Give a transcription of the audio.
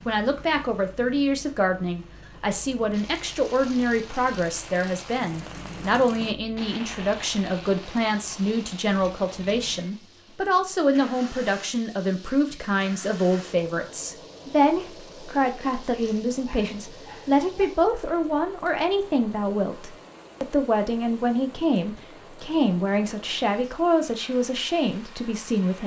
When I look back over 30 years of gardening, I see what an extraordinary progress there has been, not only in the introduction of good plants new to general cultivation, but also in the home production of improved kinds of old favorites. "Then," cried Catherine, losing patience, "let it be both or one or anything thou wilt." At the wedding, and when he came wearing such shabby clothes that she was ashamed to be seen with him.